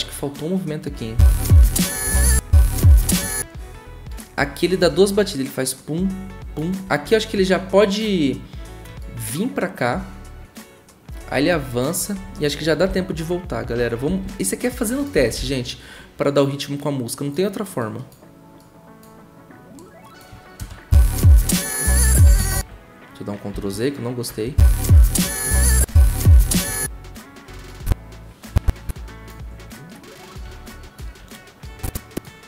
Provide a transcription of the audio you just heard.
Acho que faltou um movimento aqui, hein? Aqui ele dá 2 batidas, ele faz pum, pum. Aqui eu acho que ele já pode vir pra cá. Aí ele avança e acho que já dá tempo de voltar, galera. Vamos... Isso aqui é fazendo teste, gente, para dar o ritmo com a música. Não tem outra forma. Deixa eu dar um Ctrl Z, que eu não gostei.